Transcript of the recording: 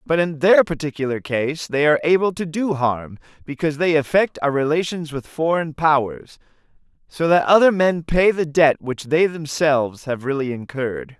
But in their particular case, they are able to do harm because they affect our relations with foreign powers, so that other men pay the debt which they themselves have really incurred.